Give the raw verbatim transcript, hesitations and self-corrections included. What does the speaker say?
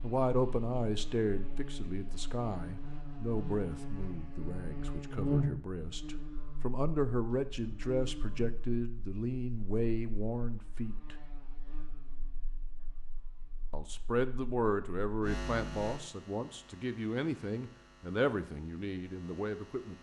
The wide-open eyes stared fixedly at the sky. No breath moved the rags which covered her breast. From under her wretched dress projected the lean, way-worn feet. I'll spread the word to every plant boss that wants to give you anything and everything you need in the way of equipment.